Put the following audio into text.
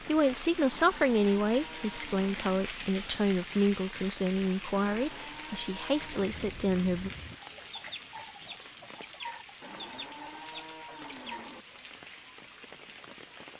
"You ain't sick nor suffering anyway?" exclaimed Chloe in a tone of mingled concern and inquiry, as she hastily set down her book.